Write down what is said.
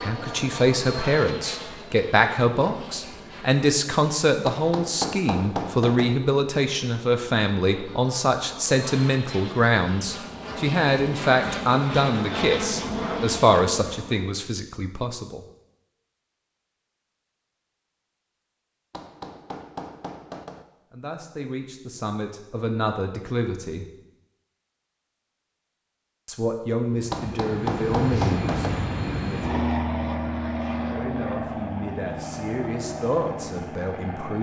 How could she face her parents, get back her box, and disconcert the whole scheme for the rehabilitation of her family on such sentimental grounds? She had, in fact, undone the kiss, as far as such a thing was physically possible. And thus they reached the summit of another declivity. That's what young Mr. d'Urberville means. Fair enough, you may have serious thoughts about improving